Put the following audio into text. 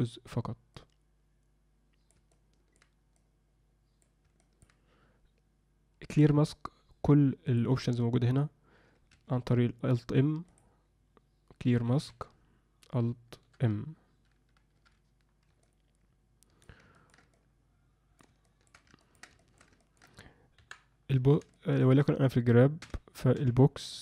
جزء فقط. كلير ماسك كل الاوبشنز موجودة هنا عن طريق Alt M كلير ماسك Alt M. ولكن انا في الجراب فالبوكس